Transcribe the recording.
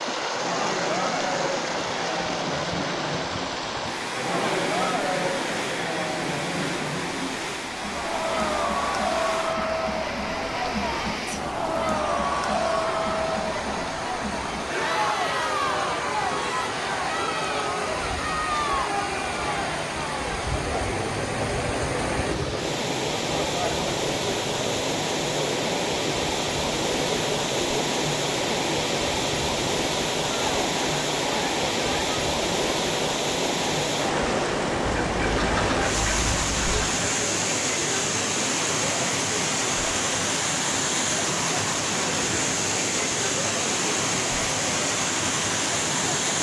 (no speech)